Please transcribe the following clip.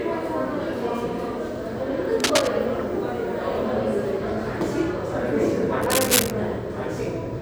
(no speech)